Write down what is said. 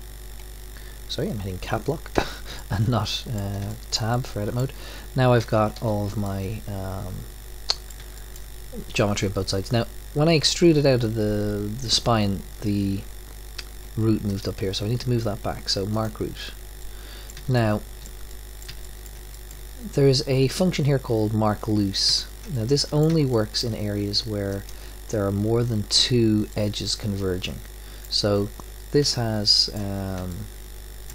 Sorry, I'm hitting cap lock and not tab for edit mode. Now I've got all of my geometry on both sides. Now when I extruded out of the spine, the root moved up here, so I need to move that back, so mark root. Now there's a function here called mark loose. Now this only works in areas where there are more than 2 edges converging. So this has